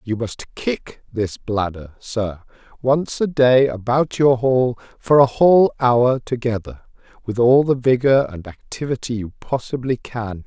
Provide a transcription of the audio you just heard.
You must kick this bladder, sir, once a day about your hall for a whole hour together, with all the vigour and activity you possibly can.